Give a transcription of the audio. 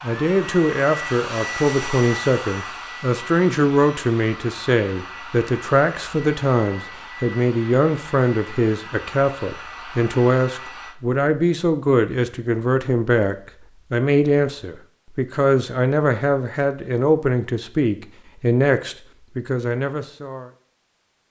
A day or two after October 22nd, a stranger wrote to me to say that the Tracts for the Times had made a young friend of his a Catholic, and to ask, would I be so good as to convert him back? I made answer, because I never have had an opening to speak, and next, because I never saw